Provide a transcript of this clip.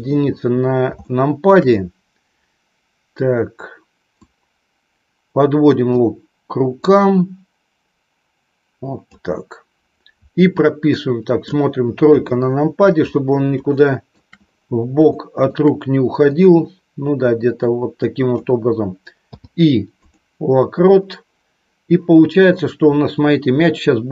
единица на нампаде. Так, подводим его к рукам. Вот так. И прописываем так, смотрим, тройка на нампаде, чтобы он никуда в бок от рук не уходил. Ну да, где-то вот таким вот образом. И лакрот. И получается, что у нас, смотрите, мяч сейчас